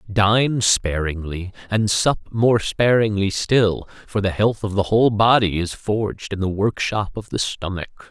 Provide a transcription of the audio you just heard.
Dine sparingly, and sup more sparingly still, for the health of the whole body is forged in the workshop of the stomach.